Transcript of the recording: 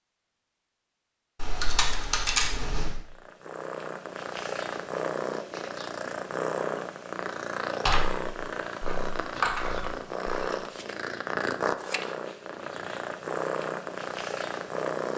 (no speech)